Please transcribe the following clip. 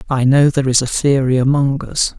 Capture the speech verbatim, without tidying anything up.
I know there is a theory among us